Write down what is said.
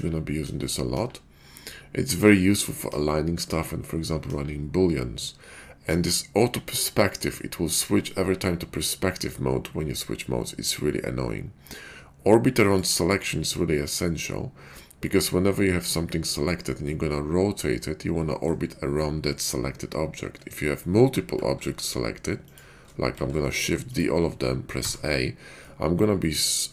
We're going to be using this a lot. It's very useful for aligning stuff and, for example, running booleans. And this auto perspective, it will switch every time to perspective mode when you switch modes. It's really annoying. Orbiter on selection is really essential, because whenever you have something selected and you're going to rotate it, you want to orbit around that selected object. If you have multiple objects selected, like I'm going to Shift D all of them, press A, I'm going to be